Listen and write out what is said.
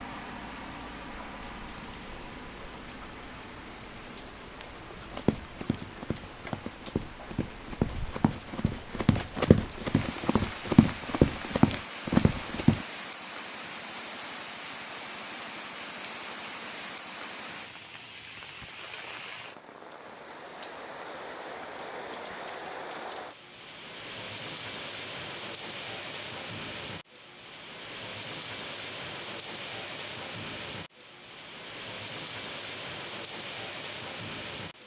(no speech)